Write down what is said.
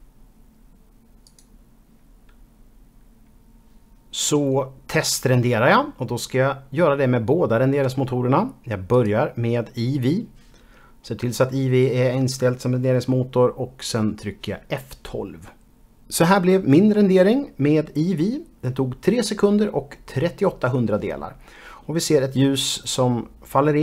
Så testrenderar jag, och då ska jag göra det med båda renderingsmotorerna. Jag börjar med IV. Se till så att IV är inställt som renderingsmotor och sen trycker jag F12. Så här blev min rendering med IV. Den tog 3 sekunder och 38 hundradelar. Och vi ser ett ljus som faller in.